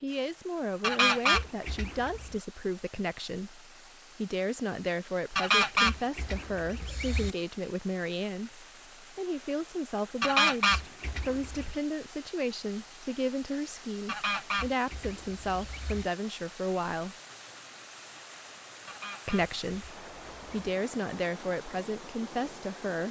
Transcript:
He is, moreover, aware that she does disapprove the connection. He dares not therefore at present confess to her his engagement with Marianne, and he feels himself obliged, from his dependent situation, to give in to her schemes, and absent himself from Devonshire for a while. Connection. He dares not therefore at present confess to her